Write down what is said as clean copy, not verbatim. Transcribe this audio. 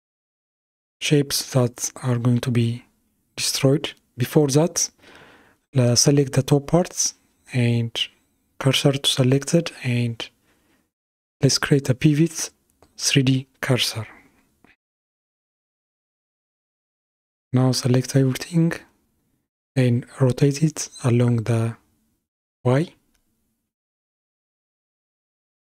shapes that are going to be destroyed. Before that, select the top parts and cursor to selected, and let's create a pivot 3D cursor. Now select everything and rotate it along the Y.